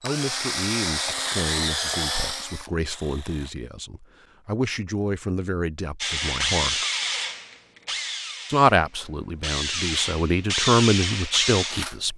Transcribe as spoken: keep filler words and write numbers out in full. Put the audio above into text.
Oh, Mister Eames, exclaimed Missus Lupex with graceful enthusiasm, I wish you joy from the very depths of my heart. It's not absolutely bound to do so, and he determined that he would still keep his